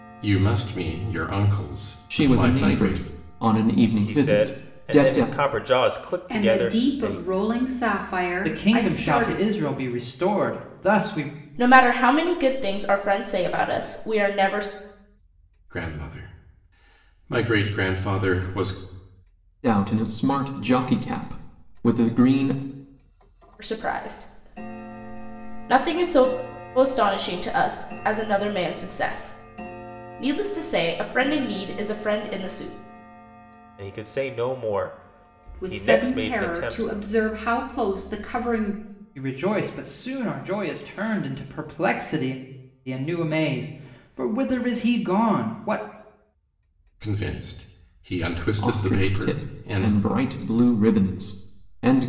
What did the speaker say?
You must mean your uncle's. She was a neighbor on an evening visit. Said, and then his copper jaws clicked together. And the deep of rolling sapphire. The kingdom shall to Israel be restored. Thus we... No matter how many good things our friends say about us, we are never... Grandmother. My great-grandfather was... out in a smart jockey cap with a green... Surprised. Nothing is so astonishing to us as another man's success. Needless to say, a friend in need is a friend in the soup. And he could say no more. With sudden terror to observe how close the covering... We rejoice, but soon our joy is turned into perplexity and new amaze. For whither is he gone? What? Convinced, he untwisted the paper and bright blue ribbons, and